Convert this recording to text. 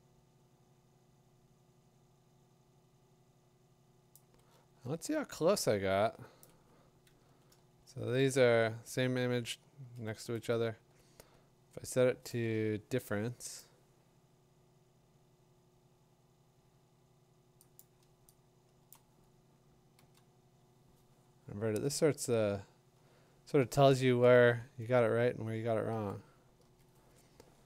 Let's see how close I got. So these are same image next to each other. If I set it to difference, inverted, this sort of tells you where you got it right and where you got it wrong.